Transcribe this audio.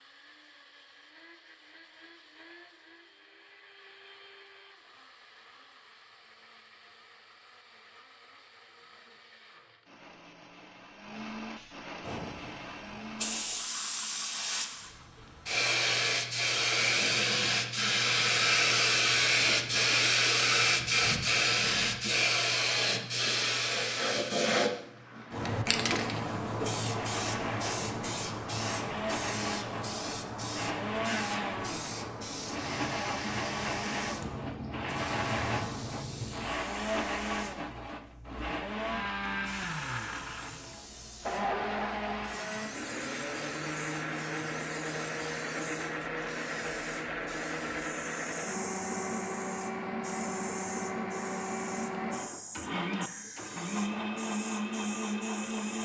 (no speech)